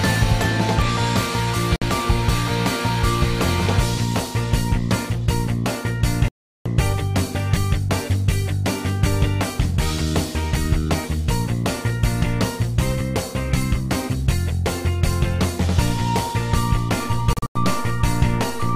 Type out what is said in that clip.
(no speech)